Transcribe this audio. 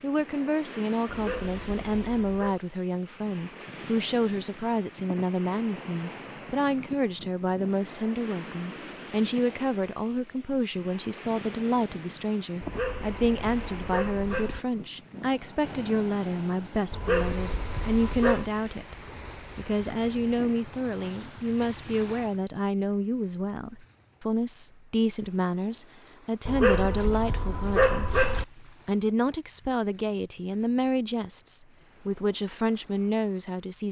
We were conversing in all confidence when M.M. arrived with her young friend, who showed her surprise at seeing another man with me, but I encouraged her by the most tender welcome, and she recovered all her composure when she saw the delight of the stranger at being answered by her in good French. I expected your letter, my best beloved, and you cannot doubt it, because as you know me thoroughly, you must be aware that I know you as well. Fullness, decent manners, attended our delightful party, and did not expel the gaiety and the merry jests with which a Frenchman knows how to seize